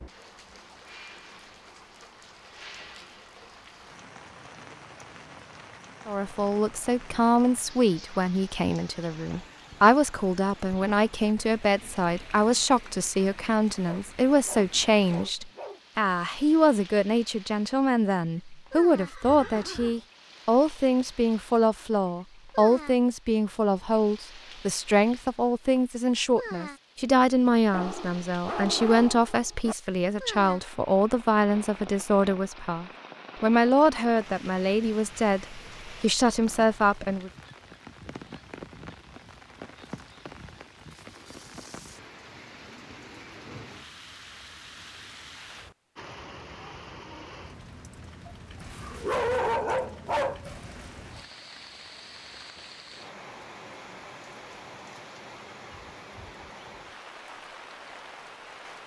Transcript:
Thorfinn looked so calm and sweet when he came into the room. I was called up, and when I came to her bedside, I was shocked to see her countenance. It was so changed. Ah, he was a good-natured gentleman then. Who would have thought that he... All things being full of flaw, all things being full of holes, the strength of all things is in shortness. She died in my arms, Mamselle, and she went off as peacefully as a child, for all the violence of her disorder was past. When my lord heard that my lady was dead, he shut himself up and...